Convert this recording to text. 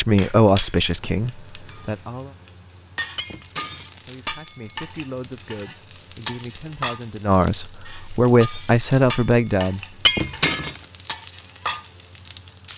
me, O auspicious king, that Allah... So you packed me 50 loads of goods and gave me 10,000 dinars, wherewith I set out for Baghdad.